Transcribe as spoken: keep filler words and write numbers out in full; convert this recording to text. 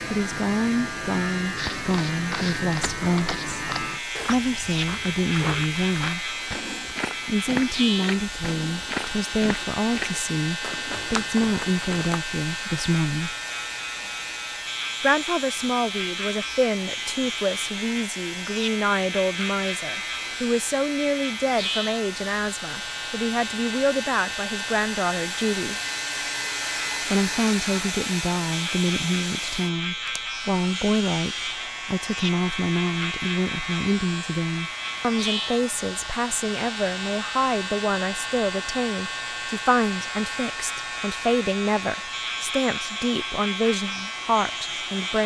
But he's gone, gone, gone with lost blankets. Never say I didn't give you warning. In seventeen ninety-three, 'twas there for all to see, but it's not in Philadelphia this morning. Grandfather Smallweed was a thin, toothless, wheezy, green-eyed old miser, who was so nearly dead from age and asthma that he had to be wheeled about by his granddaughter, Judy. When I found Toby didn't die the minute he reached town, why, boy-like, I took him off my mind and went with my Indians again. Forms and faces passing ever may hide the one I still retain, defined and fixed and fading never, stamped deep on vision, heart, and brain.